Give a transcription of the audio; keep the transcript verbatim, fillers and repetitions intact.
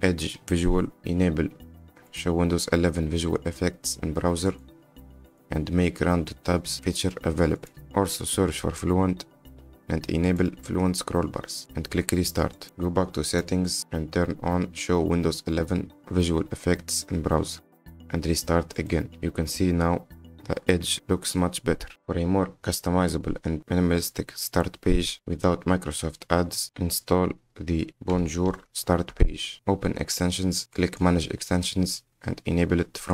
Edge visual, enable show Windows eleven visual effects in browser and make rounded tabs feature available. Also search for Fluent and enable Fluent scroll bars and click restart. Go back to settings and turn on show Windows eleven visual effects in browser and restart again. You can see now the Edge looks much better. For a more customizable and minimalistic start page without Microsoft ads, install the Bonjour start page. Open extensions, click manage extensions and enable it from